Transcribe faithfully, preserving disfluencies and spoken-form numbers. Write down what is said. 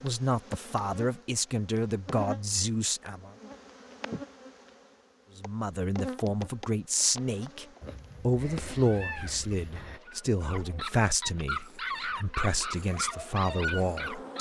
Was not the father of Iskander the god Zeus Ammon? His mother in the form of a great snake? Over the floor he slid, still holding fast to me, and pressed against the farther wall.